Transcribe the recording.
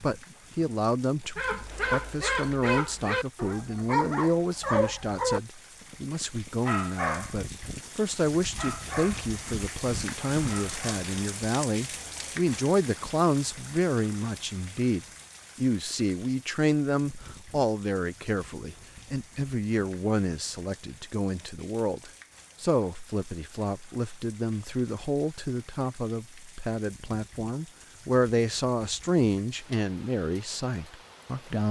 but he allowed them to breakfast from their own stock of food, and when the meal was finished, Dot said, "We must be going now, but first I wish to thank you for the pleasant time we have had in your valley. We enjoyed the clowns very much indeed. You see, we trained them all very carefully, and every year one is selected to go into the world." So Flippity-Flop lifted them through the hole to the top of the padded platform, where they saw a strange and merry sight. Walk down